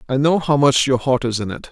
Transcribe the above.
I know how much your heart is in it.